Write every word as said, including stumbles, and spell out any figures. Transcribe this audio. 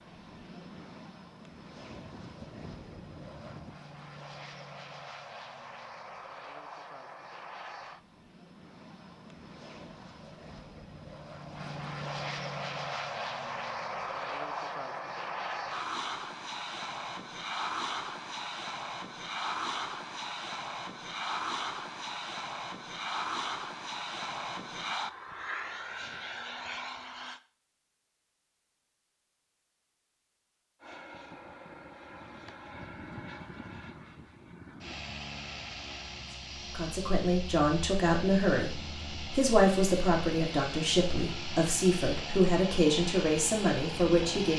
Consequently, John took out in a hurry. His wife was the property of Doctor Shipley of Seaford, who had occasion to raise some money for which he gave